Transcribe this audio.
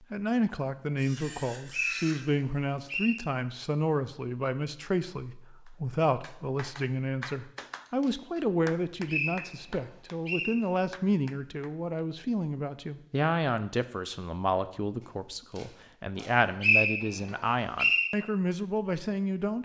At 9 o'clock, the names were called. She was being pronounced 3 times sonorously by Miss Traceley, without eliciting an answer. I was quite aware that you did not suspect, till within the last meeting or two, what I was feeling about you. The ion differs from the molecule of the corpuscle, and the atom in that it is an ion. Make her miserable by saying you don't?